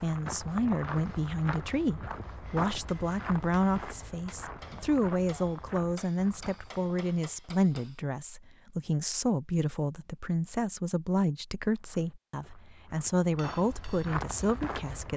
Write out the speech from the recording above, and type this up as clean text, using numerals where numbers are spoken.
and the swineherd went behind a tree, washed the black and brown off his face, threw away his old clothes, and then stepped forward in his splendid dress, looking so beautiful that the princess was obliged to curtsy, and so they were both put into silver caskets